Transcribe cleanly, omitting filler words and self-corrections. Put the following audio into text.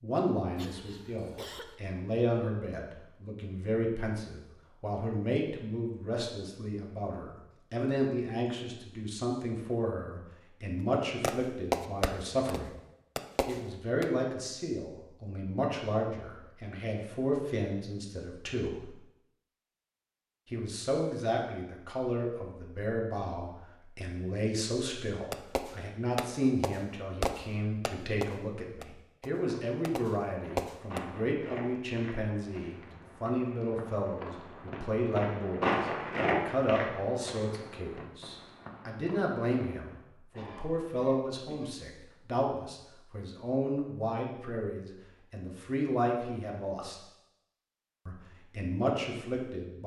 One lioness was ill and lay on her bed, looking very pensive, while her mate moved restlessly about her, evidently anxious to do something for her and much afflicted by her suffering. It was very like a seal, only much larger, and had 4 fins instead of 2. He was so exactly the color of the bare bough and lay so still, I had not seen him till he came to take a look at me. Here was every variety, from the great ugly chimpanzee to funny little fellows who played like boys and cut up all sorts of capers. I did not blame him, for the poor fellow was homesick, doubtless, for his own wide prairies and the free life he had lost, and much afflicted